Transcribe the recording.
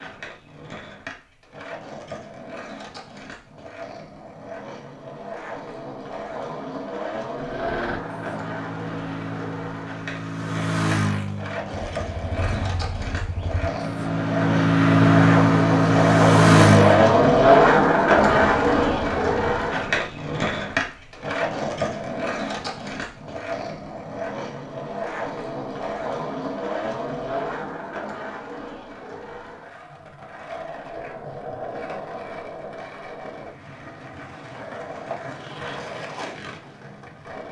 (no speech)